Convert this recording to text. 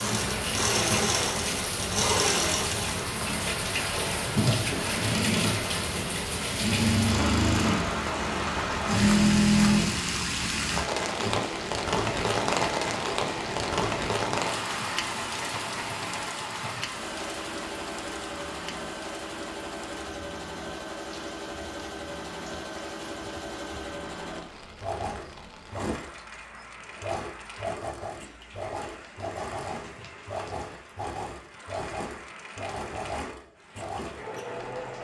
(no speech)